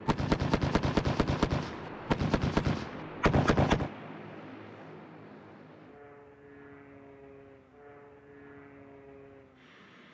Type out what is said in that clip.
(no speech)